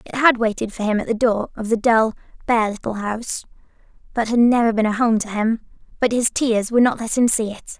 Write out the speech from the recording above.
It had waited for him at the door of the dull, bare little house, but had never been a home to him. But his tears would not let him see it.